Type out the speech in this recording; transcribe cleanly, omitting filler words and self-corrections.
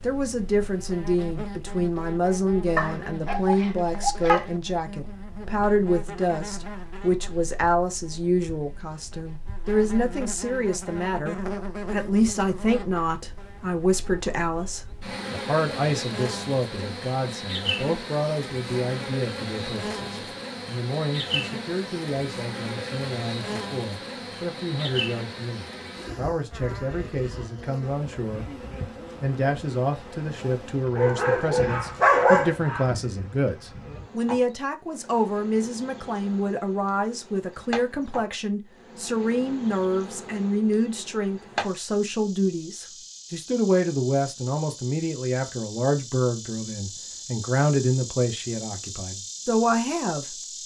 There was a difference indeed between my muslin gown and the plain black skirt and jacket, powdered with dust, which was Alice's usual costume. "There is nothing serious the matter. At least I think not," I whispered to Alice. The hard ice of this slope is a godsend, and both grottos would be ideal for their purposes. In the morning, she secured to the ice edge on the same line as before, but a few hundred yards from me. Bowers checks every case as it comes on shore, and dashes off to the ship to arrange the precedence of different classes of goods. When the attack was over, Mrs. McLean would arise with a clear complexion, serene nerves, and renewed strength for social duties. She stood away to the west, and almost immediately after a large berg drove in and grounded in the place she had occupied. "So I have,"